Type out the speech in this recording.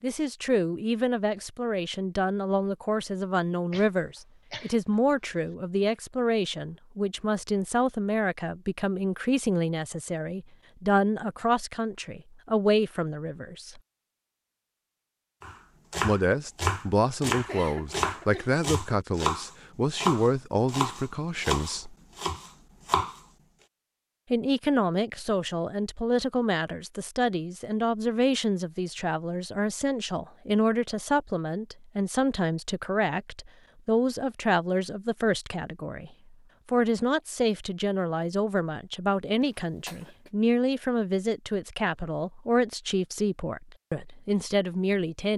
This is true even of exploration done along the courses of unknown rivers. It is more true of the exploration, which must in South America become increasingly necessary, done across country, away from the rivers. Modeste blossomed and closed, like that of Catullus. Was she worth all these precautions? In economic, social, and political matters, the studies and observations of these travelers are essential in order to supplement, and sometimes to correct, those of travelers of the first category. For it is not safe to generalize overmuch about any country, merely from a visit to its capital or its chief seaport, instead of merely 10